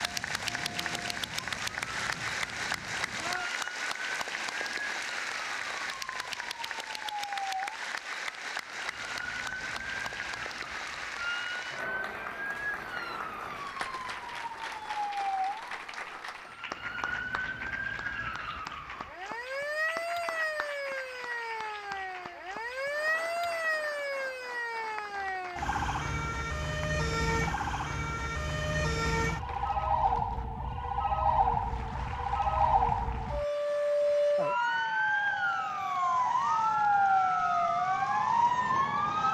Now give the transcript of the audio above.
(no speech)